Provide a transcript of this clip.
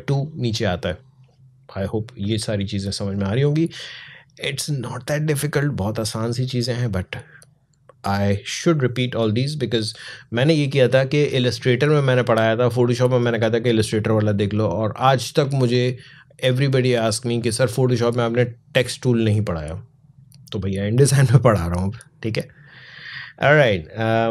2 नीचे आता है। आई होप ये सारी चीज़ें समझ में आ रही होंगी। इट्स नॉट दैट डिफ़िकल्ट, बहुत आसान सी चीज़ें हैं, but I should repeat all these because मैंने ये किया था कि इलस्ट्रेटर में मैंने पढ़ाया था, फोटोशॉप में मैंने कहा था कि इलस्ट्रेटर वाला देख लो, और आज तक मुझे एवरीबडी आस्क मी कि सर फोटोशॉप में आपने टेक्स्ट टूल नहीं पढ़ाया। तो भैया InDesign में पढ़ा रहा हूँ, ठीक है। ऑलराइट,